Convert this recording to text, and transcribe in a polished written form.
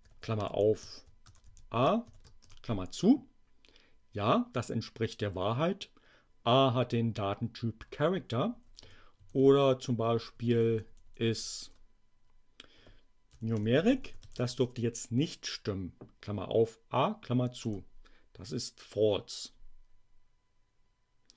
Klammer auf, a, Klammer zu. Ja, das entspricht der Wahrheit. A hat den Datentyp Character. Oder zum Beispiel ist Numeric. Das dürfte jetzt nicht stimmen. Klammer auf, a, Klammer zu. Das ist false.